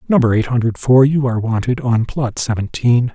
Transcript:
Number 804, you are wanted on Plot 17.